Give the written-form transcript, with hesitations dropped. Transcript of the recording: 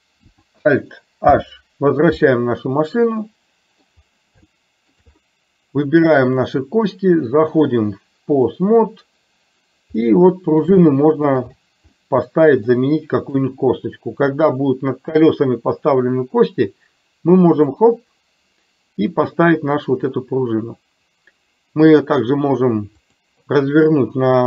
Alt-H. Возвращаем нашу машину. Выбираем наши кости. Заходим в POS-мод. И вот пружину можно поставить, заменить какую-нибудь косточку. Когда будут над колесами поставлены кости, мы можем хоп и поставить нашу вот эту пружину. Мы ее также можем развернуть на